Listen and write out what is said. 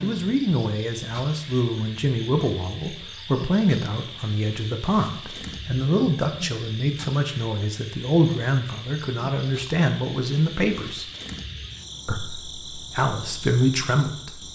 He was reading away as Alice, Lulu, and Jimmie Wibblewobble were playing about on the edge of the pond, and the little duck children made so much noise that the old grandfather could not understand what was in the papers. Alice fairly trembled.